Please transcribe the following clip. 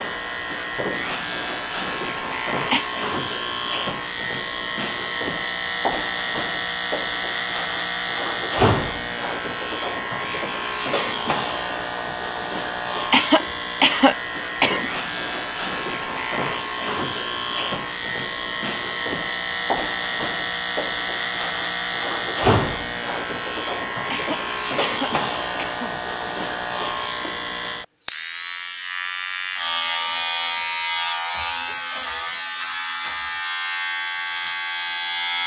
(no speech)